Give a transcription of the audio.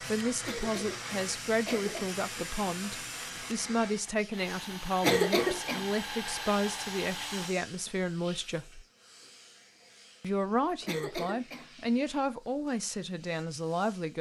When this deposit has gradually filled up the pond, this mud is taken out and piled in heaps and left exposed to the action of the atmosphere and moisture. "You're right," he replied, "and yet I've always set her down as a lively girl.